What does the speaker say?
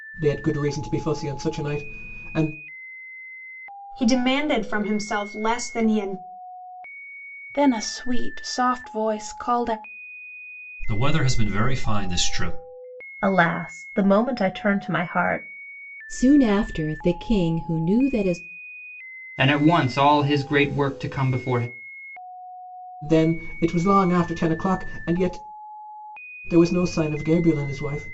They had good reason to be fussy on such a night, and he demanded from himself less than he had. Then a sweet, soft voice called out, "The weather has been very fine this trip." Alas, the moment I turned to my heart. Soon after, the king, who knew that his and at once all his great work to come before him. Then it was long after 10 o'clock, and yet there was no sign of Gabriel and his wife.